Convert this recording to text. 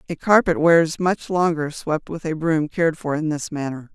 A carpet wears much longer swept with a broom cared for in this manner.